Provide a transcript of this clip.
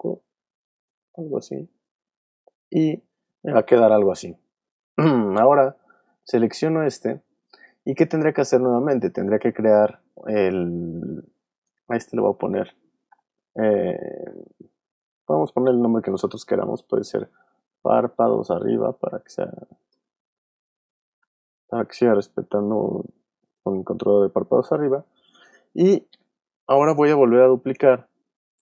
5, algo así, y me va a quedar algo así. Ahora selecciono este, y ¿qué tendré que hacer nuevamente? Tendré que crear a este le voy a poner, podemos poner el nombre que nosotros queramos, puede ser párpados arriba para que sea respetando con el controlador de párpados arriba. Y ahora voy a volver a duplicar